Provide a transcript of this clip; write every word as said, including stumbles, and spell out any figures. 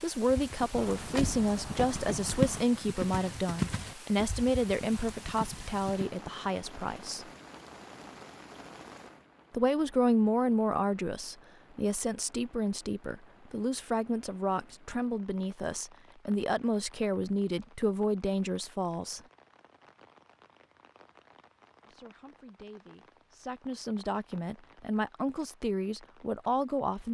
This worthy couple were fleecing us just as a Swiss innkeeper might have done, and estimated their imperfect hospitality at the highest price. The way was growing more and more arduous, the ascent steeper and steeper. The loose fragments of rocks trembled beneath us, and the utmost care was needed to avoid dangerous falls. Sir Humphrey Davy, Saknussemm's document, and my uncle's theories would all go off in